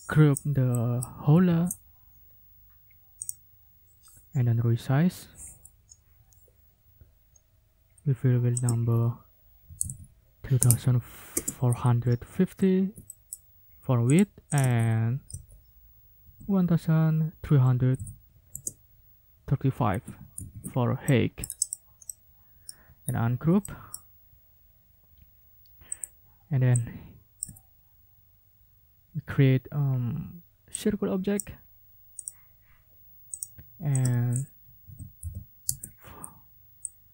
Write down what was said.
group the Hola and then resize. We fill with number 2450 for width and 1335 for height, and ungroup, and then we create circle object, and